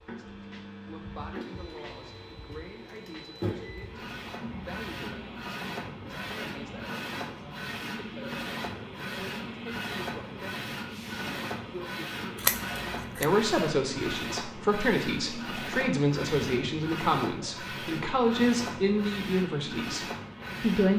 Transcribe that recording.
Look back to the laws, great ideas of persevere, valuable ideas that there were sub-associations, fraternities, tradesmen's associations in the communes, in colleges, in the universities.